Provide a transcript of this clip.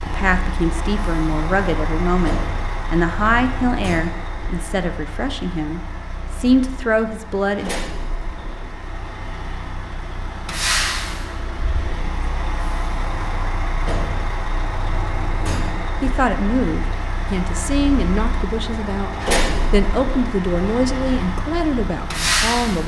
The path became steeper and more rugged every moment, and the high hill air, instead of refreshing him, seemed to throw his blood into He thought it moved, began to sing and knock the bushes about, then opened the door noisily and clattered about, all in the